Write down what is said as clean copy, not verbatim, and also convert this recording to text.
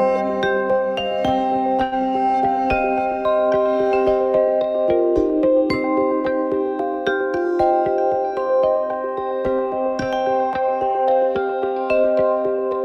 (no speech)